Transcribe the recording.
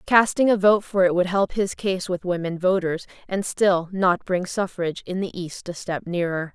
Casting a vote for it would help his case with women voters and still not bring suffrage in the East a step nearer.